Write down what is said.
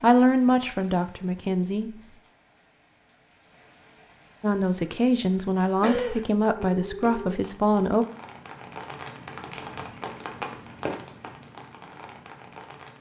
I learned much from Dr. Mackenzie. On those occasions when I longed to pick him up by the scruff of his fallen